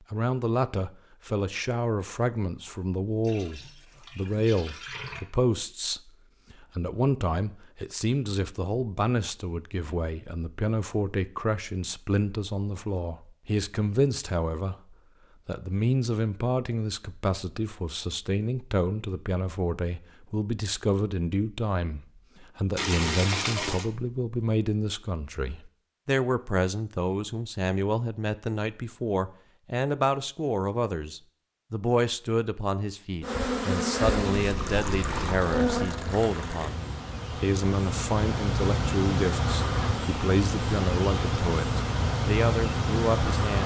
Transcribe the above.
Around the latter fell a shower of fragments from the wall, the rail, the posts, and at one time it seemed as if the whole banister would give way and the pianoforte crash in splinters on the floor. He is convinced, however, that the means of imparting this capacity for sustaining tone to the pianoforte will be discovered in due time, and that the invention probably will be made in this country. There were present those whom Samuel had met the night before, and about a score of others. The boy stood upon his feet, and suddenly a deadly terror seized hold upon him. He is a man of fine intellectual gifts. He plays the piano like a poet. The other threw up his hands